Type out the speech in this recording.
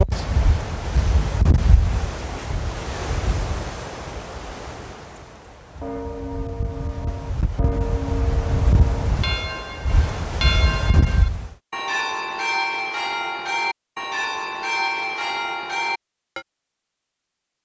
(no speech)